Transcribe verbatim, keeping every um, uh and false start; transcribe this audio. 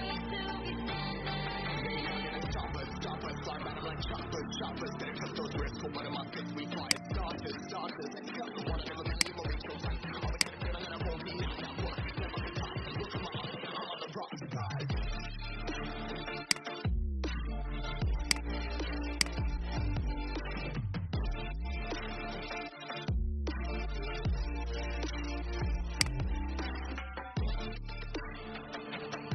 Choppers, choppers, then cut those wrists for one of my fists. We fight starters, starters, and cut one of them a million more weeks. Always gonna feel like I won't be on that one. Never can talk, look at my eyes, I'm on the rock side.